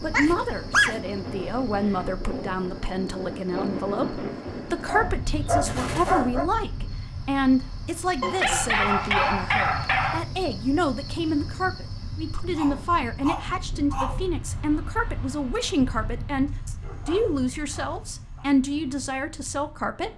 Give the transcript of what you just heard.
But Mother, said Anthea when Mother put down the pen to lick an envelope, the carpet takes us wherever we like. And it's like this, said Anthea in her heart. That egg, you know, that came in the carpet. We put it in the fire and it hatched into the phoenix, and the carpet was a wishing carpet. And do you lose yourselves? And do you desire to sell carpet?